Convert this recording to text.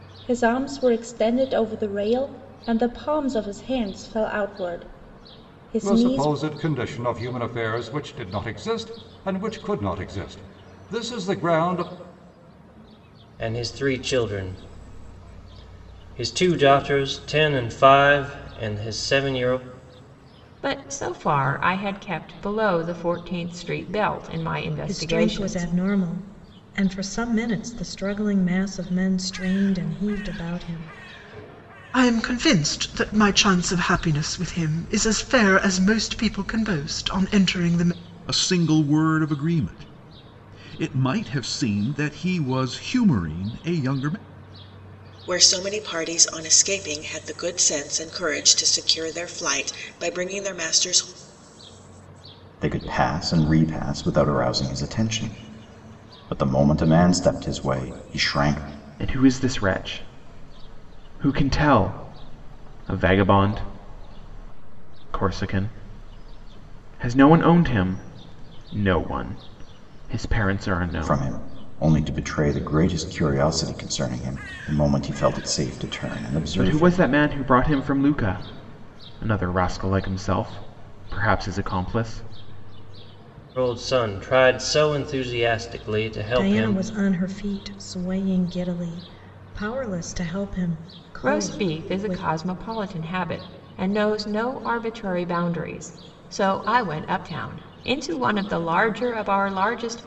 His arms were extended over the rail, and the palms of his hands fell outward. His knees... The supposed condition of human affairs which did not exist, and which could not exist. This is the ground of... And his 3 children. His 2 daughters, 10 and 5, and his 7-year-old... But so far I had kept below the 14th Street belt in my investigations. His strength was abnormal, and for some minutes the struggling mass of men strained and heaved about him. I am convinced that my chance of happiness with him is as fair as most people can boast on entering the... A single word of agreement. It might have seemed that he was humoring a younger man. Where so many parties on escaping had the good sense and courage to secure their flight by bringing their masters... They could pass and repass without arousing his attention. But the moment a man stepped his way, he shrank. And who is this wretch? Who can tell? A vagabond? Corsican? Has no one owned him? No one. His parents are unknown. From him, only to betray the greatest curiosity concerning him, the moment he felt it safe to turn and observe. But who was that man who brought him from Lucca? Another rascal like himself? Perhaps his accomplice? Old son tried so enthusiastically to help him. Diana was on her feet, swaying giddily, powerless to help him. Roast beef is a cosmopolitan habit and knows no arbitrary boundaries. So I went uptown, into one of the larger of our largest